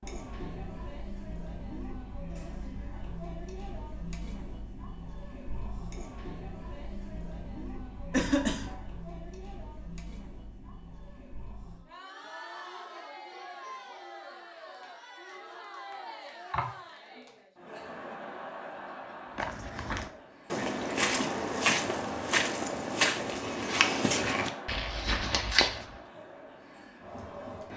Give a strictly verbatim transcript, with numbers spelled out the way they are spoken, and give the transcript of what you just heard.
(no speech)